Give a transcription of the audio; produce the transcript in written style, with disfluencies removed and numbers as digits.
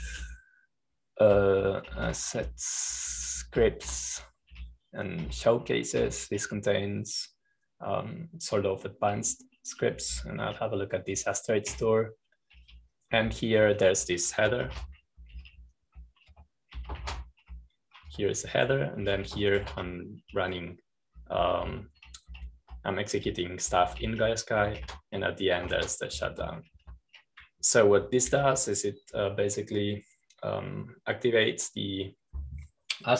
set scripts and showcases. This contains sort of advanced scripts, and I'll have a look at this asteroid store. And here there's this header. Here is a header, and then here I'm running, I'm executing stuff in GaiaSky, and at the end there's the shutdown. So what this does is it basically activates the